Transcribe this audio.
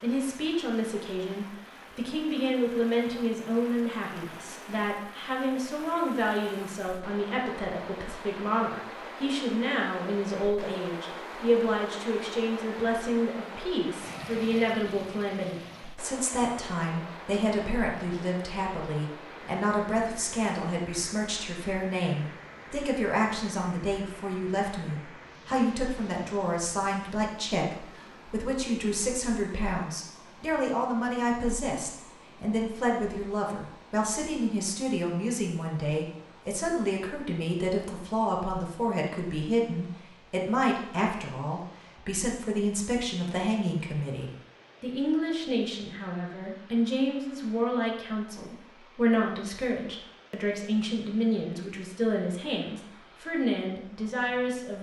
In his speech on this occasion, the king began with lamenting his own unhappiness, that, having so long valued himself on the epithet of the Pacific monarch, he should now, in his old age, be obliged to exchange the blessing of peace for the inevitable calamity. Since that time, they had apparently lived happily, and not a breath of scandal had besmirched her fair name. Think of your actions on the day before you left me, how you took from that drawer a signed blank check, with which you drew 600 pounds, nearly all the money I possessed, and then fled with your lover. While sitting in his studio musing one day, it suddenly occurred to me that if the flaw upon the forehead could be hidden, it might, after all, be sent for the inspection of the hanging committee. The English nation, however, and James's warlike council were not discouraged. Edric's ancient dominions, which were still in his hands, Ferdinand, desirous of